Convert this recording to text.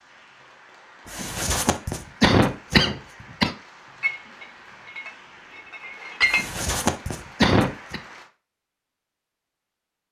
(no speech)